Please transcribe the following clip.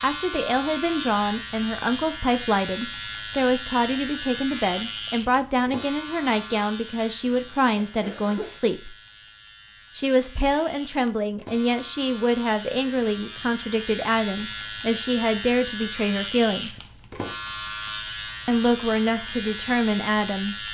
After the ale had been drawn and her uncle's pipe lighted, there was Totty to be taken to bed, and brought down again in her nightgown because she would cry instead of going to sleep. She was pale and trembling, and yet she would have angrily contradicted Adam if she had dared to betray her feelings, and look were enough to determine Adam.